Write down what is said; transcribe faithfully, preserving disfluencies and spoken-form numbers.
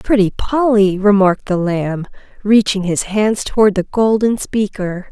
"Pretty Polly," remarked the lamb, reaching his hands toward the golden speaker.